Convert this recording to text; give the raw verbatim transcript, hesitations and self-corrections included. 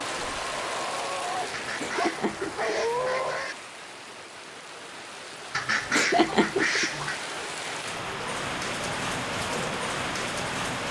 (no speech)